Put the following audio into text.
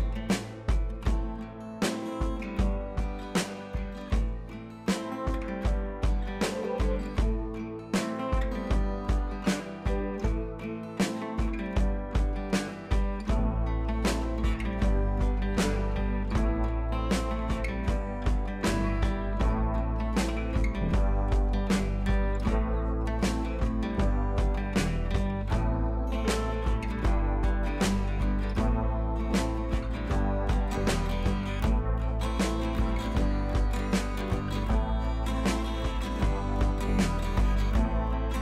(no speech)